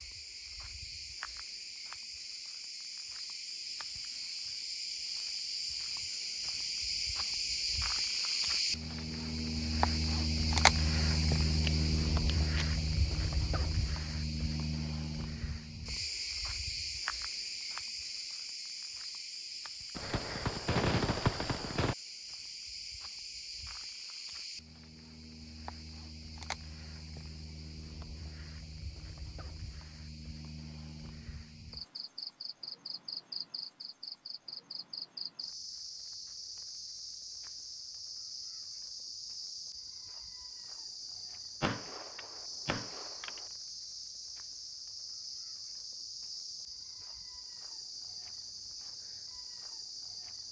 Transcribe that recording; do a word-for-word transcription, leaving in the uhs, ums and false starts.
(no speech)